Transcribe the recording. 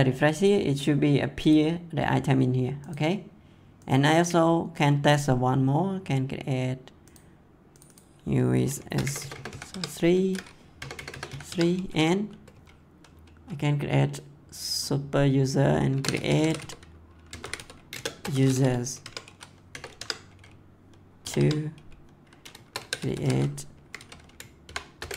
refresh it, it should be appear the item in here. Okay, and I also can test one more. Can create USS 3 and I can create super user and create users to create